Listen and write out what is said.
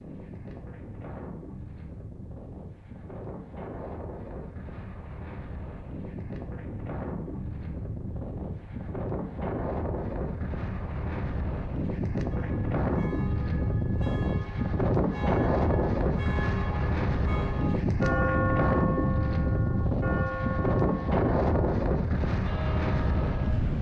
(no speech)